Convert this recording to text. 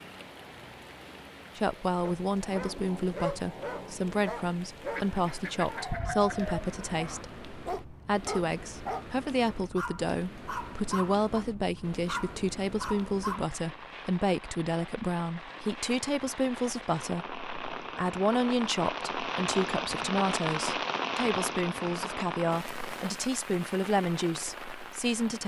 Chop well with 1 tablespoonful of butter, some breadcrumbs and parsley chopped, salt and pepper to taste. Add 2 eggs. Cover the apples with the dough, put in a well-buttered baking dish with 2 tablespoonfuls of butter and bake to a delicate brown. Heat 2 tablespoonfuls of butter, add 1 onion chopped and 2 cups of tomatoes, tablespoonfuls of caviar and a teaspoonful of lemon juice. Season to taste.